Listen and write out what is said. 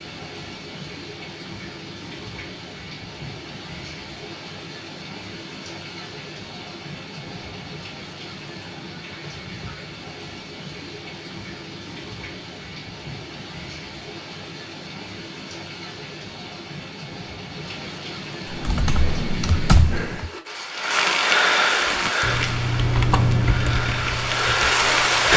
(no speech)